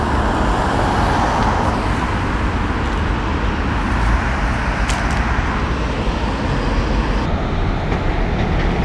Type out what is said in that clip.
(no speech)